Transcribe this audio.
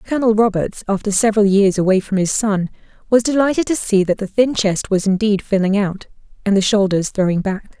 Colonel Roberts, after several years away from his son, was delighted to see that the thin chest was indeed filling out, and the shoulders throwing back.